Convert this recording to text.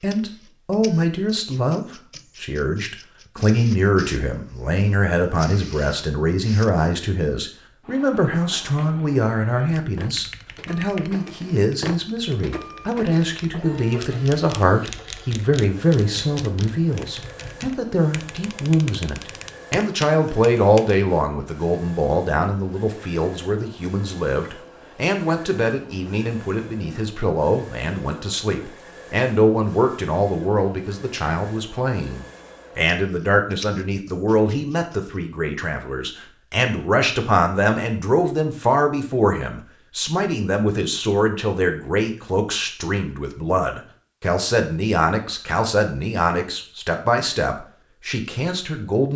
And, oh, my dearest love," she urged, clinging nearer to him, laying her head upon his breast and raising her eyes to his, "remember how strong we are in our happiness, and how weak he is in his misery. I would ask you to believe that he has a heart he very, very seldom reveals, and that there are deep wounds in it." And the child played all day long with the golden ball down in the little fields where the humans lived, and went to bed at evening and put it beneath his pillow, and went to sleep. And no one worked in all the world because the child was playing. And in the darkness underneath the world he met the 3 grey travelers, and rushed upon them and drove them far before him, smiting them with his sword till their grey cloaks streamed with blood. Chalcedony, onyx, step by step, she cast her golden